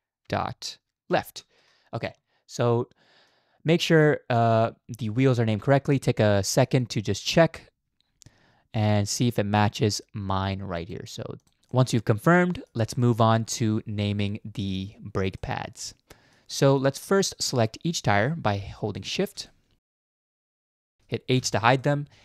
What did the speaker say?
dot left. Okay, so make sure the wheels are named correctly. Take a second to just check and see if it matches mine right here. So once you've confirmed, let's move on to naming the brake pads. So let's first select each tire by holding Shift. Hit H to hide them,